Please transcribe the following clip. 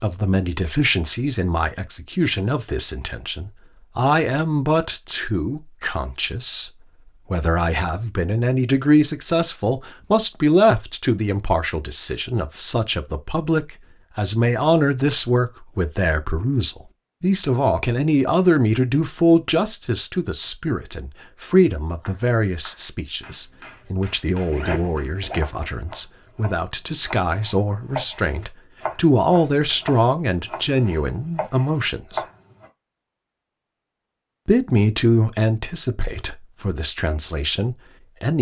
of the many deficiencies in my execution of this intention, I am but too conscious. Whether I have been in any degree successful must be left to the impartial decision of such of the public as may honor this work with their perusal. Least of all can any other meter do full justice to the spirit and freedom of the various speeches in which the old warriors give utterance, without disguise or restraint, to all their strong and genuine emotions. Bid me to anticipate, for this translation,